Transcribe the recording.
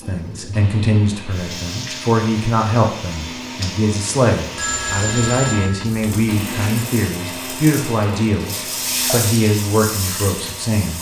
things and continues to permit them, for he cannot help them, and he is a slave. Out of his ideas he may weave kind theories, beautiful ideals, but he is working with ropes of sand.